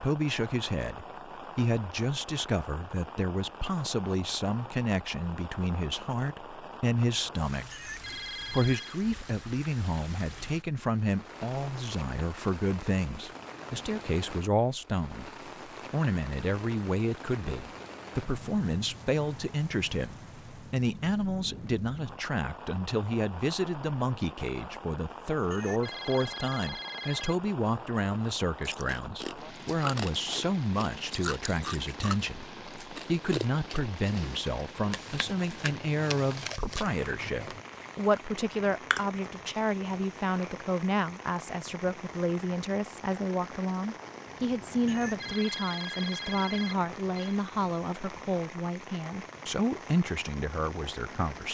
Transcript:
Hobie shook his head. He had just discovered that there was possibly some connection between his heart and his stomach, for his grief at leaving home had taken from him all desire for good things. The staircase was all stone, ornamented every way it could be. The performance failed to interest him, and the animals did not attract until he had visited the monkey cage for the 3rd or 4th time. As Toby walked around the circus grounds, whereon was so much to attract his attention, he could not prevent himself from assuming an air of proprietorship. "What particular object of charity have you found at the Cove now?" asked Esterbrook with lazy interest as they walked along. He had seen her but 3 times, and his throbbing heart lay in the hollow of her cold white hand. So interesting to her was their conversation